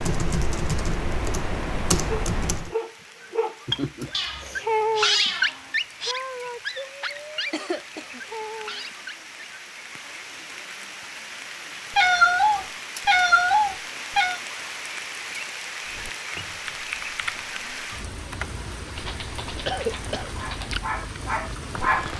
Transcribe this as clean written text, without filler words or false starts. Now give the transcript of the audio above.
(no speech)